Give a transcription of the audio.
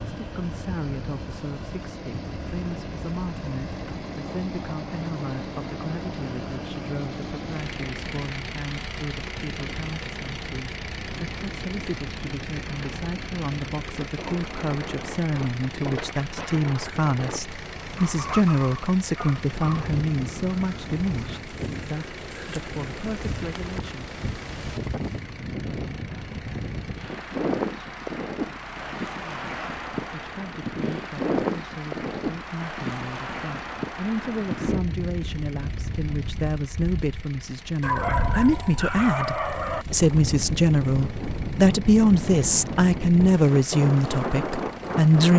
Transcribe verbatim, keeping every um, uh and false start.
The commissariat officer of sixty, famous for the Martinet, has then become enamored of the gravity with which she drove the proprietary scoring hand through the Cathedral counter-sentry, and has solicited to be taken beside her on the box of the full coach of ceremony to which that Temos fales. Missus General consequently found her means so much diminished, that, but for the perfect regulation which had decreed that the adversary could take nothing on the front, an interval of some duration elapsed in which there was no bid for Missus General. "Permit me to add," said Missus General, "that beyond this I can never resume the topic, and drink